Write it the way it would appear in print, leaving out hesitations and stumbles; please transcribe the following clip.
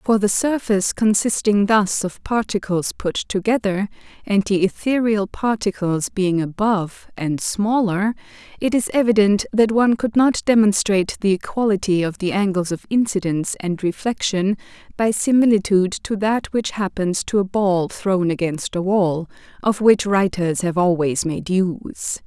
For the surface consisting thus of particles put together, anti-ethereal particles being above and smaller, it is evident that one could not demonstrate the equality of the angles of incidence and reflection by similitude to that which happens to a ball thrown against a wall, of which writers have always made use.